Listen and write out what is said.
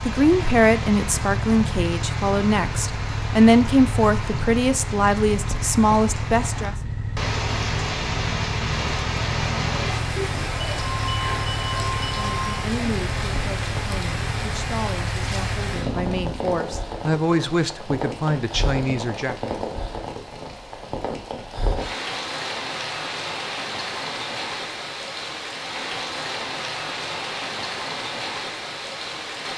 The green parrot in its sparkling cage followed next, and then came forth the prettiest, liveliest, smallest, best-dressed. Which Dolly was now holding by main force. I've always wished we could find a Chinese or Japanese.